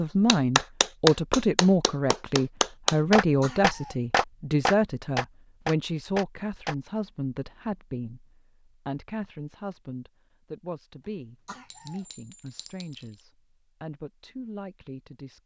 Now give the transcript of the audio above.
of mind, or to put it more correctly, her ready audacity, deserted her when she saw Catherine's husband that had been, and Catherine's husband that was to be, meeting as strangers, and but too likely to discover